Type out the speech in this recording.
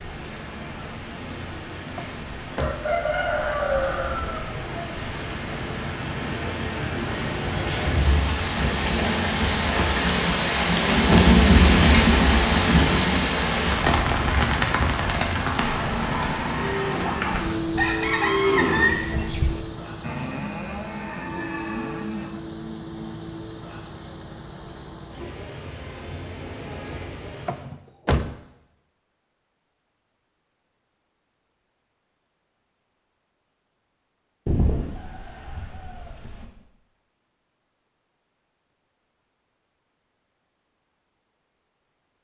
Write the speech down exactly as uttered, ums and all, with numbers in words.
(no speech)